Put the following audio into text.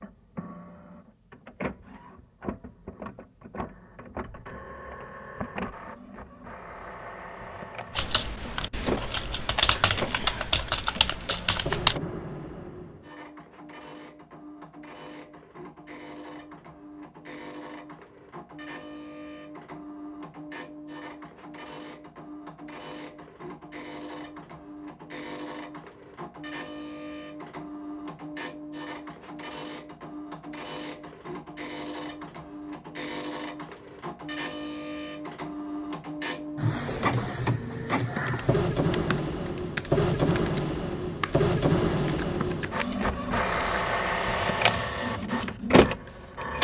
(no speech)